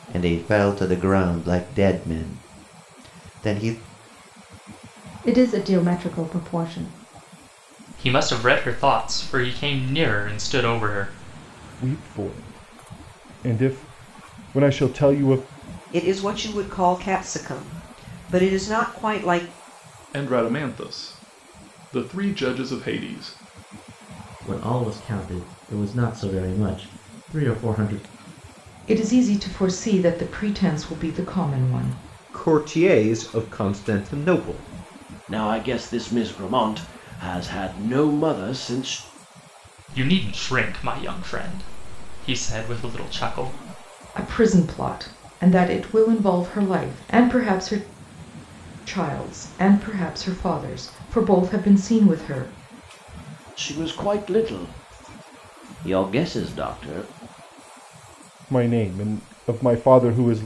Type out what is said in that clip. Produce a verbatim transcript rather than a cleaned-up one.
and they fell to the ground like dead men. Then he... It is a geometrical proportion. He must have read her thoughts, for he came nearer and stood over her. Weep for it. And if, when I shall tell you of... It is what you would call capsicum, but it is not quite like... And Rhadamanthus, the three judges of Hades. When all was counted, it was not so very much, three or four hundred. It is easy to foresee that the pretense will be the common one. Courtiers of Constantinople. Now I guess this Miss Grammont has had no mother since... You needn't shrink, my young friend, he said with a little chuckle. A prison plot, and that it will involve her life, and perhaps her child's, and perhaps her father's, for both have been seen with her. She was quite little. Your guesses, Doctor? My name, and of my father who is...